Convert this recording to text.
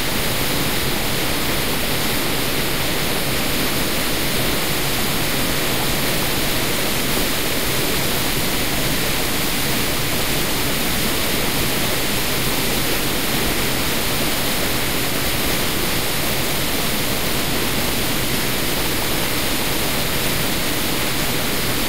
(no speech)